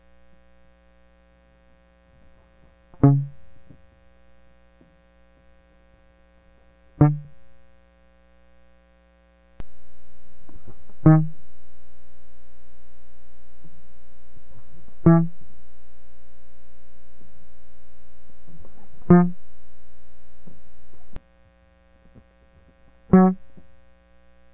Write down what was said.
(no speech)